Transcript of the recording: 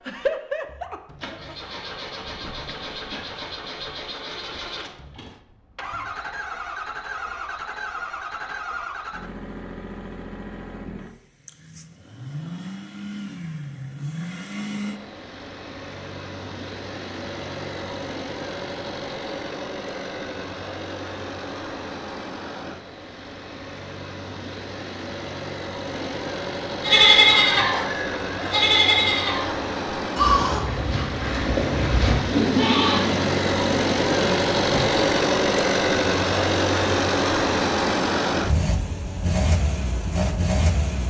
(no speech)